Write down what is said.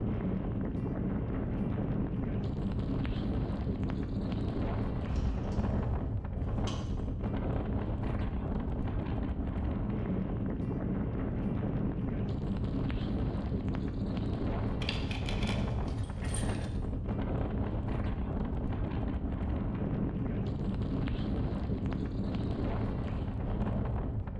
(no speech)